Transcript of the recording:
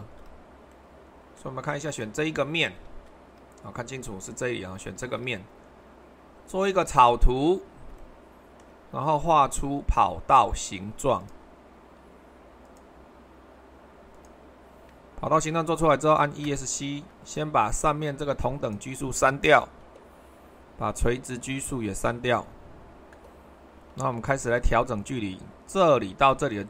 所以我们看一下，选这一个面，好，看清楚是这里啊，选这个面，做一个草图，然后画出跑道形状。跑道形状做出来之后，按 ESC， 先把上面这个同等居数删掉，把垂直居数也删掉。那我们开始来调整距离，这里到这里的